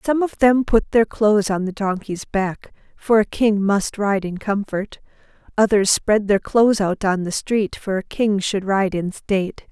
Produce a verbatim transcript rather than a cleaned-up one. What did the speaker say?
Some of them put their clothes on the donkey's back, for a king must ride in comfort. Others spread their clothes out on the street, for a king should ride in state.